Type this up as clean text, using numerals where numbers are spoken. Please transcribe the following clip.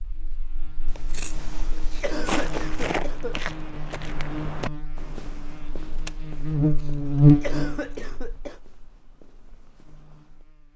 (no speech)